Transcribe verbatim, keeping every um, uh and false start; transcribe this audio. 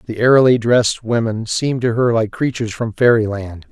The airily dressed women seemed to her like creatures from fairyland.